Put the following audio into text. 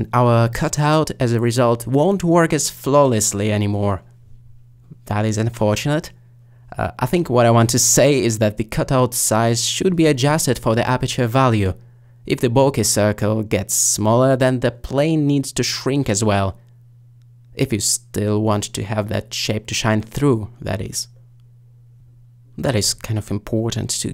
Our cutout, as a result, won't work as flawlessly anymore. That is unfortunate. I think what I want to say is that the cutout size should be adjusted for the aperture value. If the bokeh circle gets smaller, then the plane needs to shrink as well. If you still want to have that shape to shine through, that is. That is kind of important to